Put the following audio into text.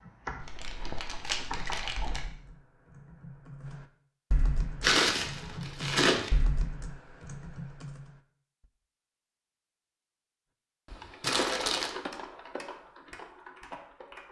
(no speech)